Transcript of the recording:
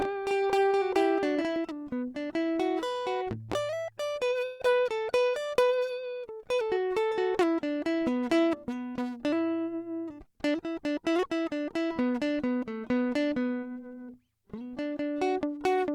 (no speech)